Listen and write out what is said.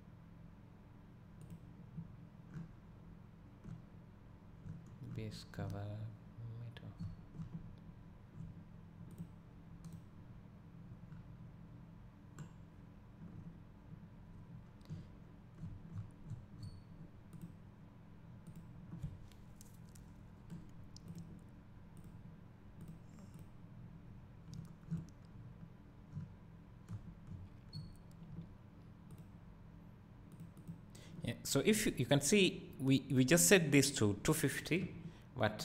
base cover meter. Yeah, so if you can see, we just set this to 250, but